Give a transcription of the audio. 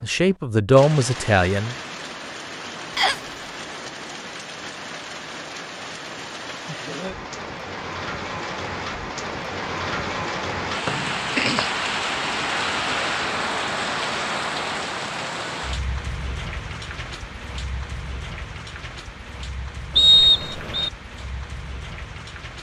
The shape of the dome was Italian.